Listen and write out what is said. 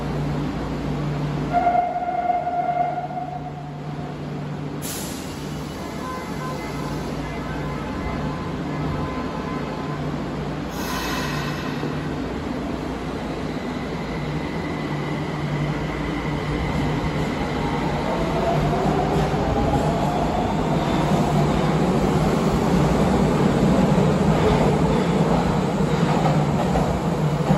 (no speech)